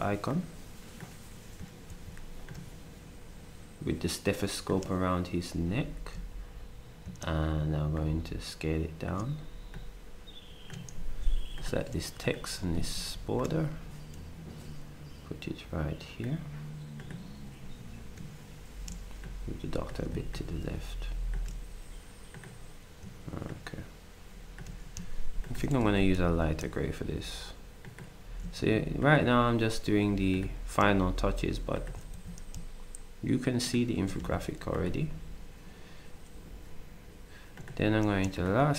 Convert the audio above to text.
icon with the stethoscope around his neck, and I'm going to scale it down. Select this text and this border, put it right here. Move the doctor a bit to the left. Okay. I think I'm going to use a lighter gray for this. So right now I'm just doing the final touches, but you can see the infographic already. Then I'm going to the last